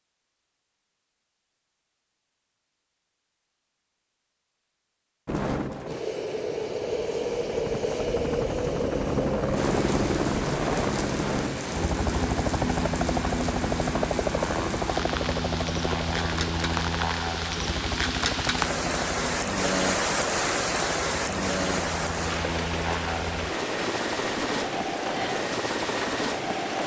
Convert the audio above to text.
(no speech)